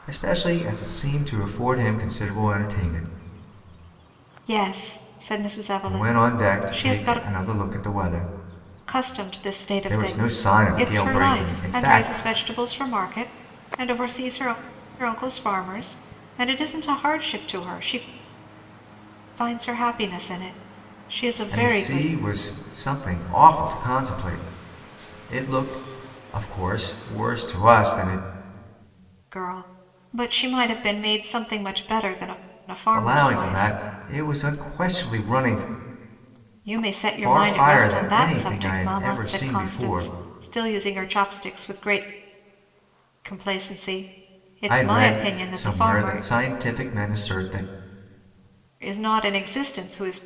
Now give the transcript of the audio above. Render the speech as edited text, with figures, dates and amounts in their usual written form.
especially as it seemed to afford him considerable entertainment. "Yes," said Mrs. Evelyn. And went on deck to take another look at the weather. Accustomed to this state of things. There was no sign of the gale breaking. It's her life, and raises vegetables for market, and oversees her uncle's farmers, and it isn't a hardship to her. She finds her happiness in it. She is a very good... The sea was something awful to contemplate. It looked, of course, worse to us than it... Girl. But she might have been made something much better than a farmer's wife. Allowing for that, it was unquestionably running... You may set your mind at rest on that subject, Mamma, said Constance, still using her chopsticks with great complacency. It's my opinion that the farmer... that scientific men assert that... is not in existence who is